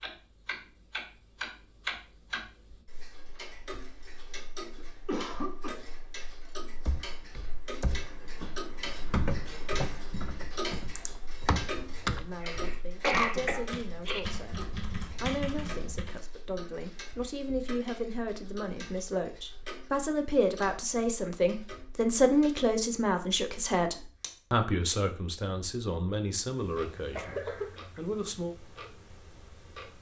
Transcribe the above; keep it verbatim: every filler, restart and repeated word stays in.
said Mary roughly, and I dare say you know thought so. "I know nothing," said Cuthbert doggedly, "not even if you have inherited the money of Miss Loach." Basil appeared about to say something, then suddenly closed his mouth and shook his head. "Happier circumstances on many similar occasions, and with a small